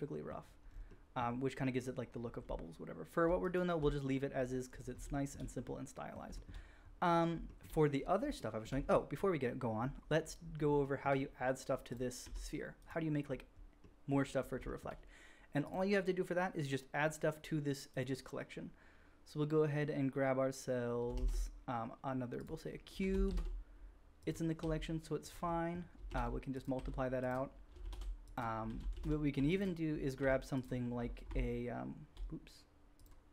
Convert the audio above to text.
typically rough, which kind of gives it like the look of bubbles, whatever. For what we're doing though, we'll just leave it as is because it's nice and simple and stylized. For the other stuff I was showing, before we go on, let's go over how you add stuff to this sphere. How do you make like more stuff for it to reflect? And all you have to do for that is just add stuff to this edges collection. So we'll go ahead and grab ourselves we'll say a cube. It's in the collection, so it's fine. We can just multiply that out. What we can even do is grab something like a,